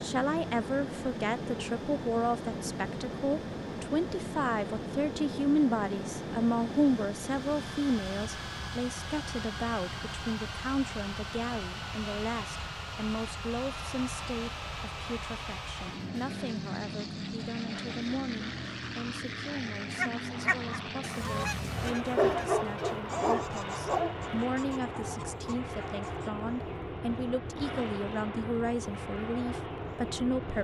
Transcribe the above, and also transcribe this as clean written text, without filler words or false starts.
Shall I ever forget the triple horror of that spectacle? 25 or 30 human bodies, among whom were several females, lay scattered about between the counter and the galley in the last and most loathsome state of putrefaction. Nothing, however, could be done until the morning, when, securing ourselves as well as possible, we endeavored to snatch a repose. Morning of the 16th at length dawned, and we looked eagerly around the horizon for relief, but to no purpose.